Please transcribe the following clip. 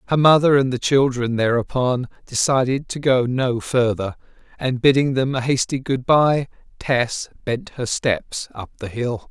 Her mother and the children thereupon decided to go no further, and bidding them a hasty goodbye, Tess bent her steps up the hill.